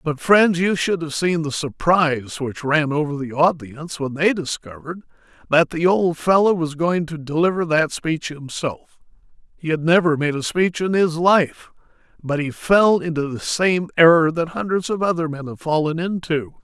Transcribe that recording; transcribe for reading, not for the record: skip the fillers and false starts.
But friends, you should have seen the surprise which ran over the audience when they discovered that the old fellow was going to deliver that speech himself. He had never made a speech in his life, but he fell into the same error that hundreds of other men have fallen into.